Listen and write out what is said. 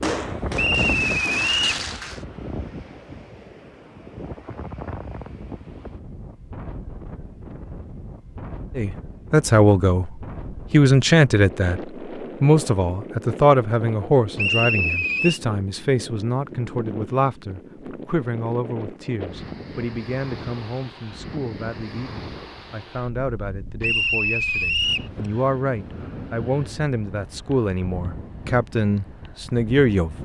Hey, that's how we'll go. He was enchanted at that. Most of all, at the thought of having a horse and driving him. This time his face was not contorted with laughter, but quivering all over with tears. But he began to come home from school badly beaten. I found out about it the day before yesterday. And you are right. I won't send him to that school anymore. Captain Snegiryov.